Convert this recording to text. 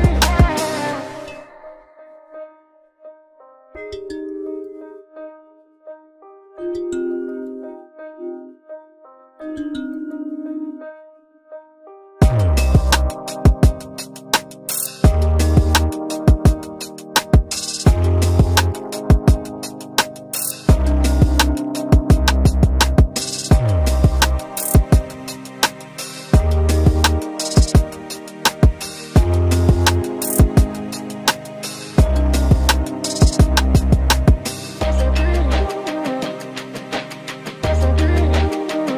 (no speech)